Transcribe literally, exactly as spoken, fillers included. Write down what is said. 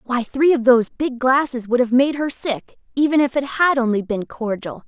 Why, three of those big glasses would have made her sick, even if it had only been cordial.